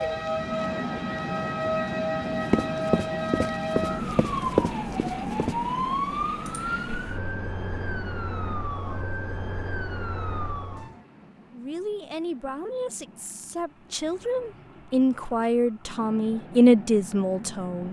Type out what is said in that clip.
Really, any brownies except children? Inquired Tommy in a dismal tone.